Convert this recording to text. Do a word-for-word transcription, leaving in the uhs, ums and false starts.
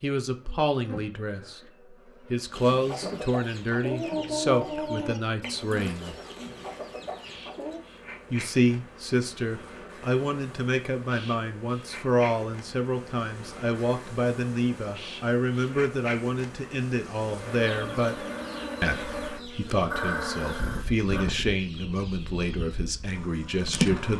He was appallingly dressed, his clothes, torn and dirty, soaked with the night's rain. "You see, sister, I wanted to make up my mind once for all, and several times I walked by the Neva. I remember that I wanted to end it all there, but..." He thought to himself, feeling ashamed a moment later of his angry gesture to